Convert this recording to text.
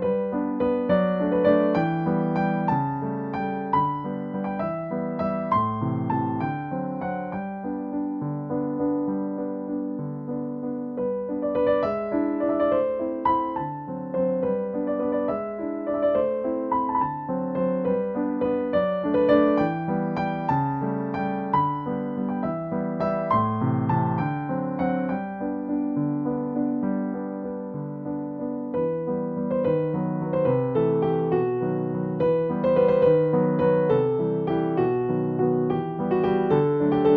(no speech)